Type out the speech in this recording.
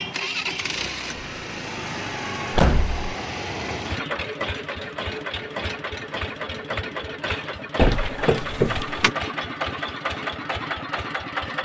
(no speech)